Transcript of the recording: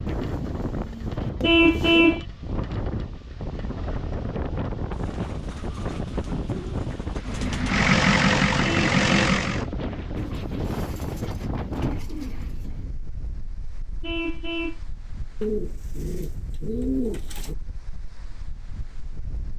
(no speech)